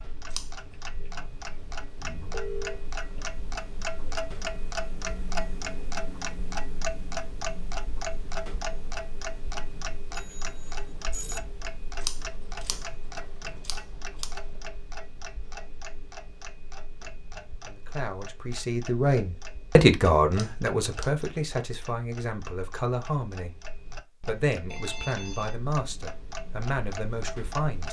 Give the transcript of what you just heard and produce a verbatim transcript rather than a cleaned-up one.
Clouds precede the rain. Bedded garden that was a perfectly satisfying example of colour harmony. But then it was planned by the master, a man of the most refined